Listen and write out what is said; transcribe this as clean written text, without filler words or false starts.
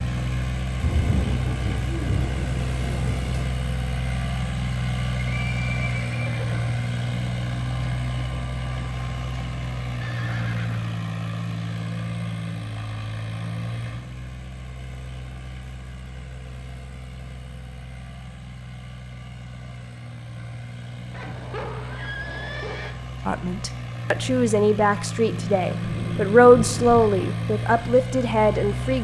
Not choose any back street today, but rode slowly, with uplifted head and free